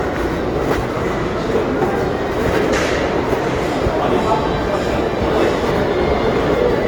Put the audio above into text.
(no speech)